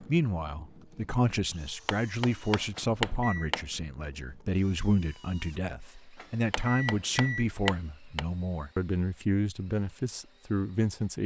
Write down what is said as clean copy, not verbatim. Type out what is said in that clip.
Meanwhile, the consciousness gradually forced itself upon Richard St. Leger that he was wounded unto death, and that time would soon be for him no more. Had been refused a benefice through Vincent's